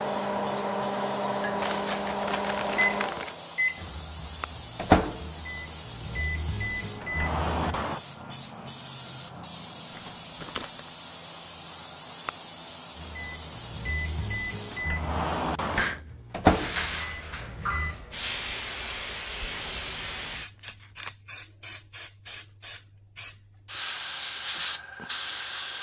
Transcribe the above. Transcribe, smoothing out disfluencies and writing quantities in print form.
(no speech)